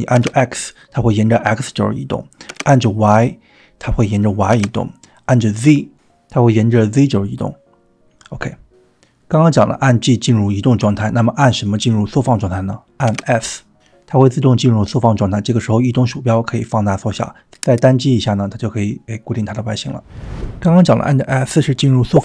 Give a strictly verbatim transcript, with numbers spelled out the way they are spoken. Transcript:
你按着 X， 它会沿着 X 轴移动；按着 Y， 它会沿着 Y 移动；按着 Z， 它会沿着 Z 轴移动。OK， 刚刚讲了按 G 进入移动状态，那么按什么进入缩放状态呢？按 S， 它会自动进入缩放状态。这个时候移动鼠标可以放大缩小，再单击一下呢，它就可以诶固定它的外形了。刚刚讲了按着 S 是进入缩